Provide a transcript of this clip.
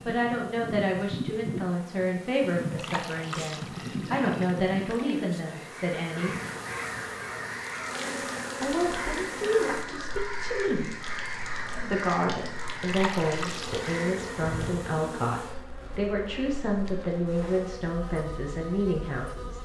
But I don't know that I wish to influence her in favor of the suffering dead. I don't know that I believe in them, said Annie. I want everybody not to speak to me. The garden and their homes, the English Front and Alcott. They were true sons of the New England stone fences and meeting houses.